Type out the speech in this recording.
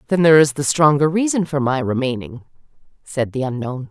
"Then there is the stronger reason for my remaining," said the unknown.